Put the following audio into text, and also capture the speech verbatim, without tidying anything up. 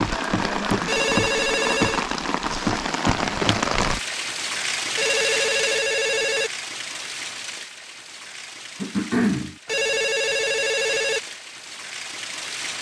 (no speech)